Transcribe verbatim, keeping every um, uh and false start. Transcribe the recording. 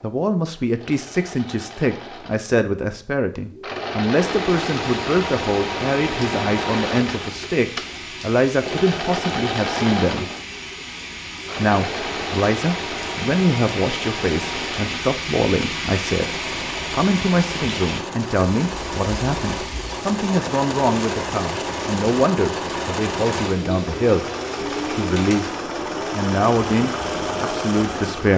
"The wall must be at least six inches thick," I said with asperity. Unless the person who'd built the hole carried his eyes on the ends of a stick, Eliza couldn't possibly have seen them. "Now, Eliza, when you have washed your face and stopped bawling," I said, "come into my sitting room and tell me what has happened. Something has gone wrong with the car, and no wonder, the way Halsey went down the hill." She relieved, and now again absolute despair.